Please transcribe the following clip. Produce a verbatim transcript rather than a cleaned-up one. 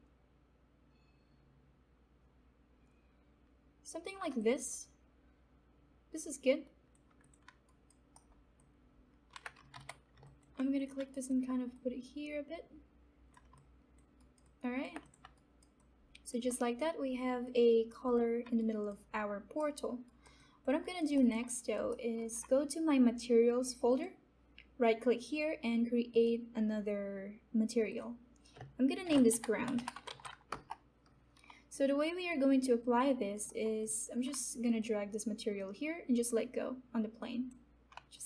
Something like this. This is good. I'm gonna click this and kind of put it here a bit. Alright. So just like that, we have a color in the middle of our portal. What I'm gonna do next though is go to my materials folder, right click here and create another material. I'm gonna name this ground. So the way we are going to apply this is I'm just gonna drag this material here and just let go on the plane.